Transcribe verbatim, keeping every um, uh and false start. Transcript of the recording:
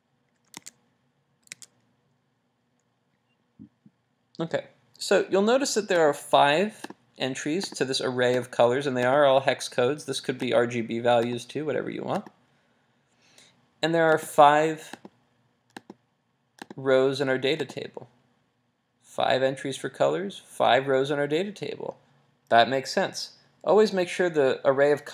Okay, so you'll notice that there are five entries to this array of colors, and they are all hex codes. This could be R G B values too, whatever you want. And there are five rows in our data table. Five entries for colors, five rows in our data table. That makes sense. Always make sure the array of colors